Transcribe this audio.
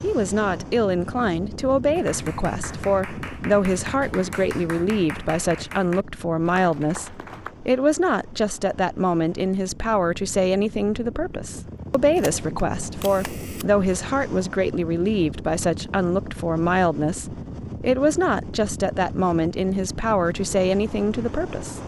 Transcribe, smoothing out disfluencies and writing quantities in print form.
He was not ill-inclined to obey this request, for, though his heart was greatly relieved by such unlooked-for mildness, it was not just at that moment in his power to say anything to the purpose. Obey this request, for, though his heart was greatly relieved by such unlooked-for mildness, it was not just at that moment in his power to say anything to the purpose.